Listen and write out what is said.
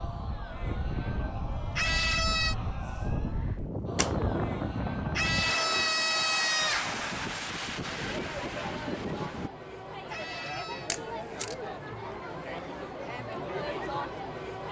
(no speech)